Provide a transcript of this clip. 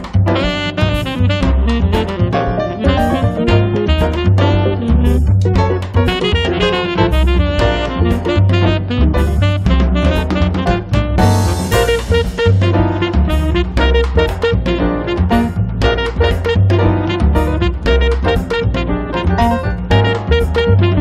(no speech)